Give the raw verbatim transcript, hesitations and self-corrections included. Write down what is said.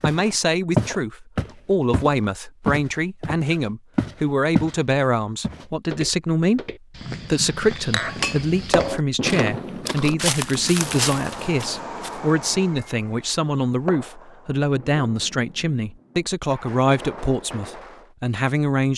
I may say with truth, all of Weymouth, Braintree, and Hingham, who were able to bear arms. What did this signal mean? That Sir Crichton had leaped up from his chair and either had received desired kiss, or had seen the thing which someone on the roof had lowered down the straight chimney. Six o'clock arrived at Portsmouth, and having arranged